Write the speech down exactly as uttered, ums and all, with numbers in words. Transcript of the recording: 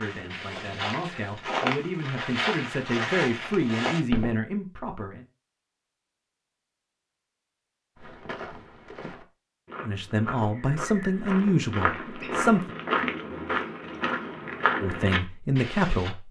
events like that in Moscow, and would even have considered such a very free and easy manner improper. Punish them all by something unusual, something thing in the capital.